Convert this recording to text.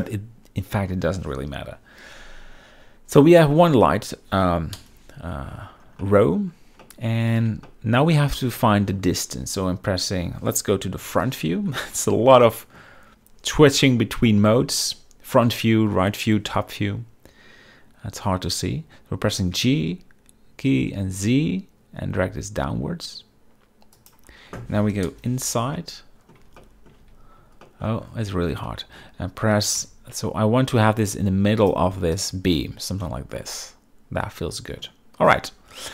In fact, it doesn't really matter. So we have one light row, and now we have to find the distance. So I'm pressing, let's go to the front view. It's a lot of switching between modes, front view, right view, top view. That's hard to see. We're pressing G key and Z and drag this downwards. Now we go inside. Oh, it's really hard. And press, so I want to have this in the middle of this beam, something like this. That feels good. All right.